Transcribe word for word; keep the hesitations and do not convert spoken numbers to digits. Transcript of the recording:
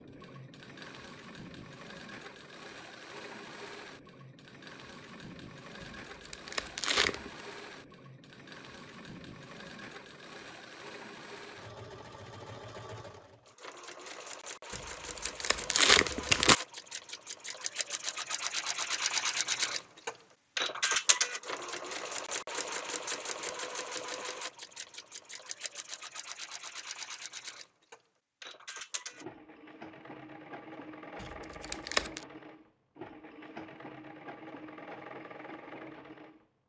(no speech)